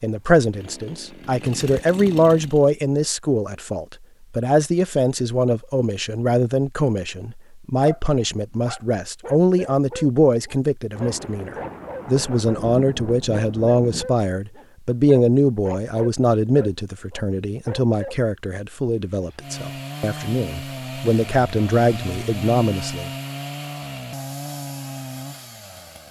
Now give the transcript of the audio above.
In the present instance, I consider every large boy in this school at fault, but as the offense is one of omission rather than commission, my punishment must rest only on the 2 boys convicted of misdemeanor. This was an honor to which I had long aspired, but being a new boy, I was not admitted to the fraternity until my character had fully developed itself. Afternoon, when the captain dragged me ignominiously